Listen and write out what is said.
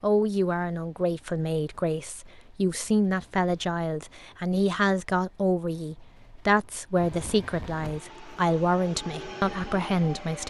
Oh, you are an ungrateful maid, Grace. You've seen that fella Giles, and he has got over ye. That's where the secret lies, I'll warrant me. Not apprehend my